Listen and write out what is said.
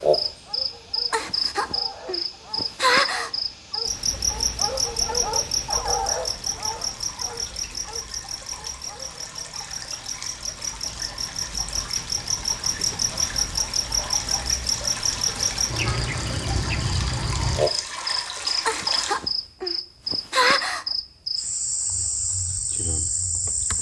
(no speech)